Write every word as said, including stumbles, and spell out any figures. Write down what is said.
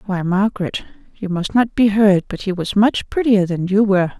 Why, Margaret, you must not be hurt, but he was much prettier than you were.